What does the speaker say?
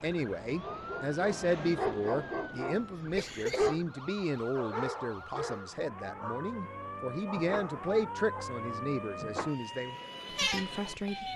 Anyway, as I said before, the imp of mischief seemed to be in old Mr. Possum's head that morning, for he began to play tricks on his neighbors as soon as they were frustrated.